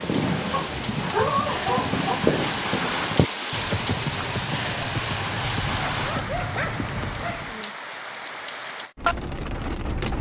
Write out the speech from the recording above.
Mm.